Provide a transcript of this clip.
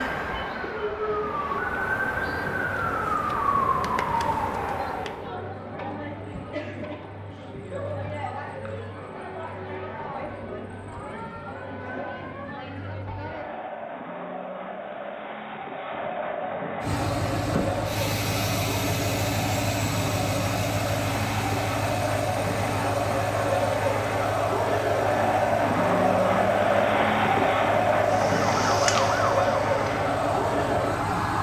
(no speech)